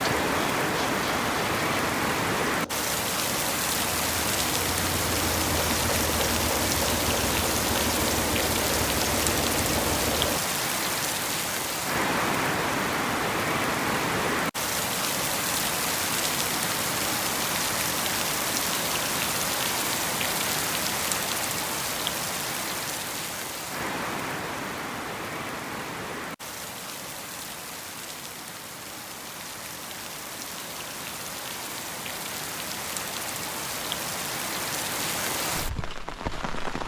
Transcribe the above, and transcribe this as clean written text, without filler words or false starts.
(no speech)